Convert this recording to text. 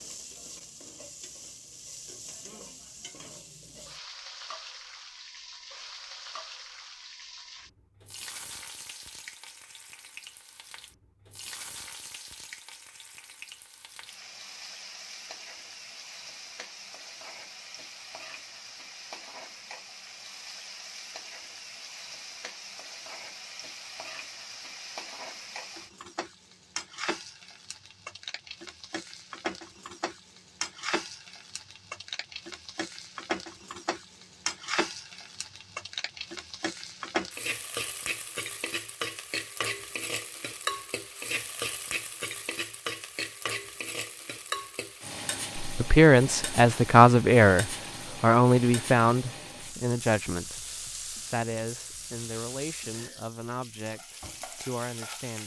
Appearance as the cause of error are only to be found in a judgment, that is, in the relation of an object to our understanding.